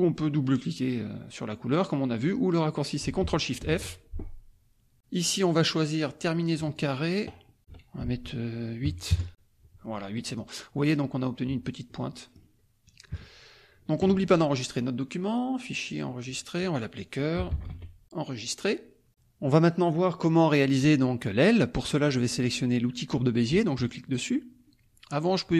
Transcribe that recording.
on peut double-cliquer sur la couleur, comme on a vu, ou le raccourci c'est CTRL-SHIFT-F. Ici, on va choisir terminaison carré, on va mettre 8, voilà, 8 c'est bon. Vous voyez, donc on a obtenu une petite pointe. Donc on n'oublie pas d'enregistrer notre document, fichier enregistré, on va l'appeler cœur, enregistré. On va maintenant voir comment réaliser donc l'aile. Pour cela, je vais sélectionner l'outil courbe de Bézier, donc je clique dessus. Avant, je peux